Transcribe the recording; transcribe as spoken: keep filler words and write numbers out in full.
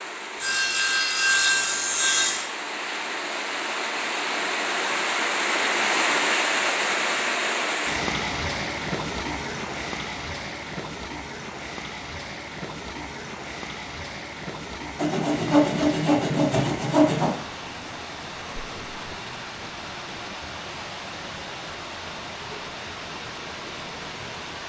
(no speech)